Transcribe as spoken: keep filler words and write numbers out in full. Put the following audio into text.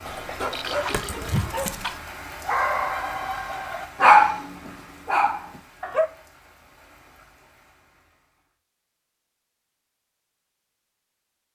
(no speech)